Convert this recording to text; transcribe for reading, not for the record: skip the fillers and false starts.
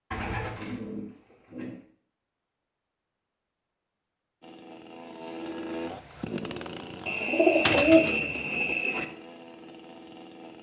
(no speech)